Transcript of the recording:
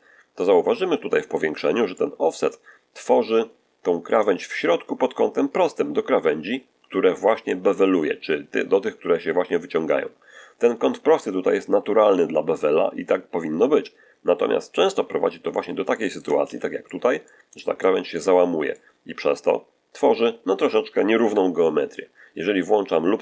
to zauważymy tutaj w powiększeniu, że ten offset tworzy tą krawędź w środku pod kątem prostym do krawędzi, które właśnie beveluje, czy do tych, które się właśnie wyciągają. Ten kąt prosty tutaj jest naturalny dla bewela i tak powinno być. Natomiast często prowadzi to właśnie do takiej sytuacji, tak jak tutaj, że ta krawędź się załamuje i przez to tworzy troszeczkę nierówną geometrię. Jeżeli włączam loop